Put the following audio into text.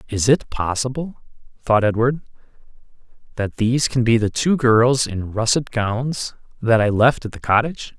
Is it possible, thought Edward, that these can be the 2 girls in russet gowns that I left at the cottage?